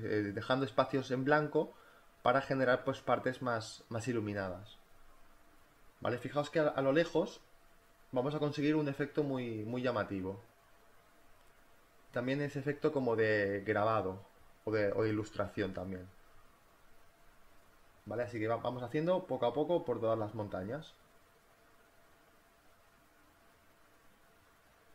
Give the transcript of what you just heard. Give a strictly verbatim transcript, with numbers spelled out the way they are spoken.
eh, dejando espacios en blanco para generar pues partes más, más iluminadas. Vale, fijaos que a, a lo lejos vamos a conseguir un efecto muy, muy llamativo. También ese efecto como de grabado o de, o de ilustración también. Vale, así que vamos haciendo poco a poco por todas las montañas.